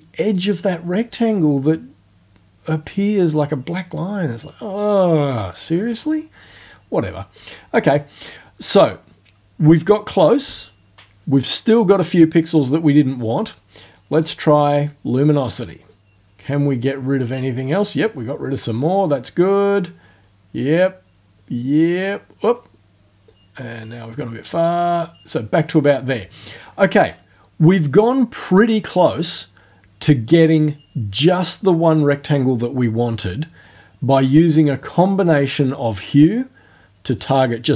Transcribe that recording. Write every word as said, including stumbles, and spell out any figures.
edge of that rectangle that appears like a black line. It's like, oh, seriously? Whatever. Okay, so we've got close. We've still got a few pixels that we didn't want. Let's try luminosity. Can we get rid of anything else? Yep, we got rid of some more. That's good. Yep, yep. Oop. And now we've gone a bit far. So back to about there. Okay, we've gone pretty close to getting just the one rectangle that we wanted by using a combination of hue to target just